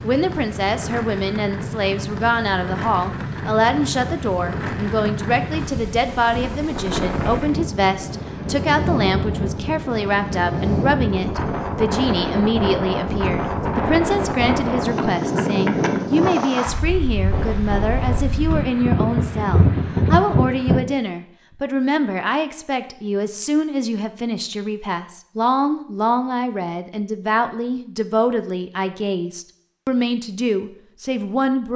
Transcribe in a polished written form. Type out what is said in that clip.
When the princess, her women, and slaves were gone out of the hall, Aladdin shut the door, and going directly to the dead body of the magician, opened his vest, took out the lamp, which was carefully wrapped up, and rubbing it, the genie immediately appeared. The princess granted his request, saying, "You may be as free here, good mother, as if you were in your own cell. I will order you a dinner, but remember I expect you as soon as you have finished your repast." Long, long I read, and devotedly I gazed. Remained to do, save one